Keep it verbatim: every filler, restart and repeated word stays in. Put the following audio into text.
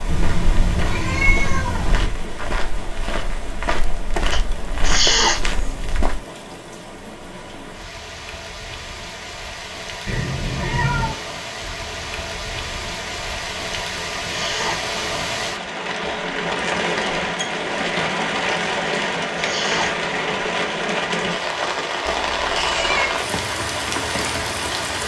(no speech)